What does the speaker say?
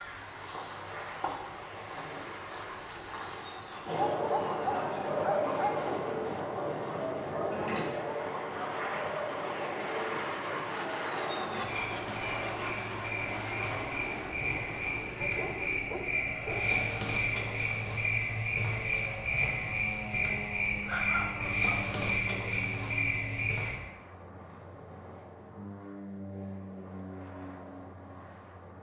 (no speech)